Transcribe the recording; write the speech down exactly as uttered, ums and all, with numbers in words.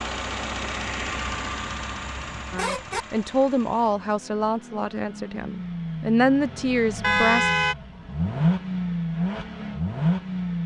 and told him all how Sir Launcelot answered him. And then the tears burst